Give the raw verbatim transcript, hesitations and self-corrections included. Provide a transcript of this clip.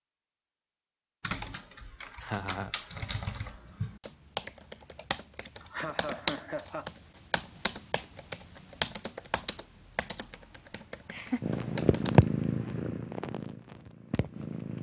(no speech)